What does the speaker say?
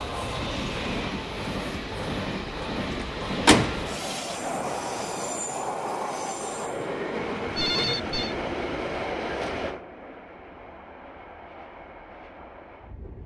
(no speech)